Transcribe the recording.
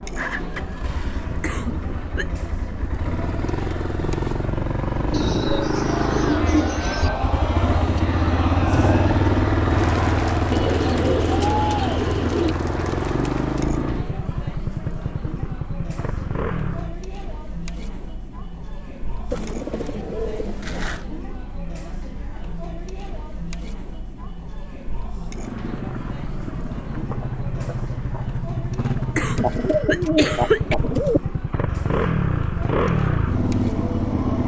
(no speech)